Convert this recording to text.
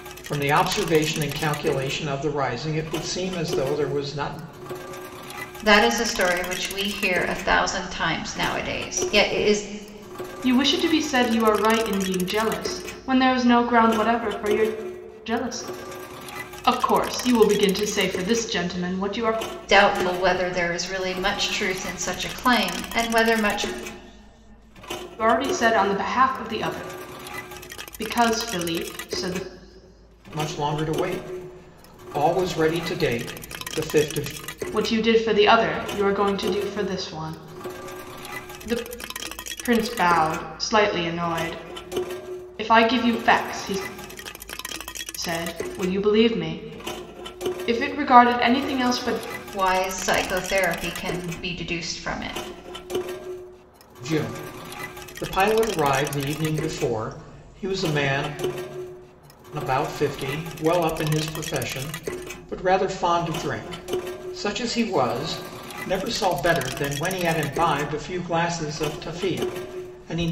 From the observation and calculation of the rising, it would seem as though there was none. That is a story which we hear 1,000 times nowadays. Yet it is... You wish it to be said you are right in being jealous, when there is no ground whatever for your jealousy. Of course, you will begin to say for this gentleman what you are... Doubtful whether there is really much truth in such a claim, and whether much... You already said on the behalf of the other. Because, Philippe, said the... Much longer to wait. All was ready today, the 5th of... What you did for the other, you are going to do for this one. The prince bowed, slightly annoyed. If I give you facts, he said, will you believe me? If it regarded anything else but... Wise psychotherapy can be deduced from it. June. The pilot arrived the evening before. He was a man about 50, well up in his profession, but rather fond of drink. Such as he was, never saw better than when he had imbibed a few glasses of tafia, and he